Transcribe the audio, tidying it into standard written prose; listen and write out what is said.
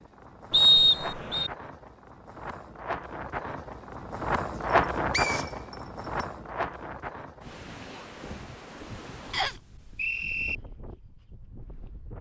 (no speech)